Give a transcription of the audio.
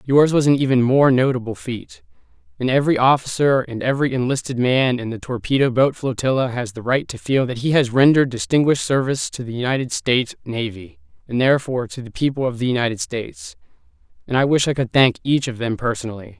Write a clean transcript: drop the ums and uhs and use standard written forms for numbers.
Yours was an even more notable feat, and every officer and every enlisted man in the torpedo boat flotilla has the right to feel that he has rendered distinguished service to the United States Navy, and therefore to the people of the United States. And I wish I could thank each of them personally.